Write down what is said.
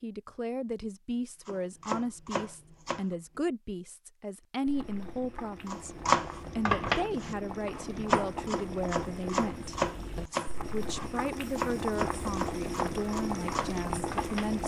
He declared that his beasts were as honest beasts and as good beasts as any in the whole province, and that they had a right to be well treated wherever they went, which, bright with the verdure of palm trees, adorned like gems the tremendous